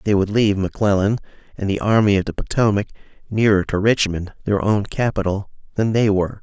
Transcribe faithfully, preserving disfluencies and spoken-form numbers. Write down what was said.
They would leave McClellan and the Army of the Potomac nearer to Richmond, their own capital, than they were.